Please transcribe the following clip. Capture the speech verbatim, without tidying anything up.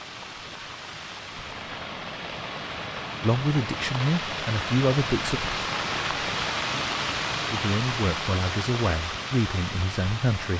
along with a dictionary and a few other bits will be any work while I was away reading in his own country.